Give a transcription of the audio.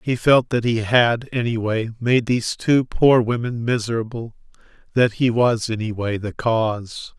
He felt that he had, anyway, made these two poor women miserable, that he was, anyway, the cause.